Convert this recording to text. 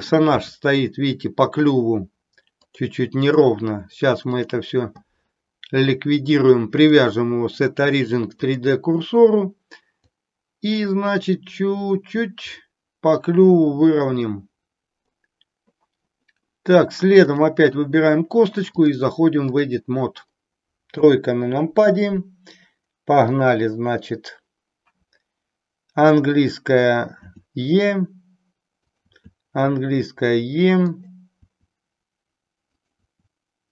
Персонаж стоит, видите, по клюву чуть-чуть неровно. Сейчас мы это все ликвидируем, привяжем его с Set-Origin к 3D курсору. И, значит, чуть-чуть по клюву выровняем. Так, следом опять выбираем косточку и заходим в Edit Mode. Тройка на нампаде. Погнали, значит, английская Е. Английская Е.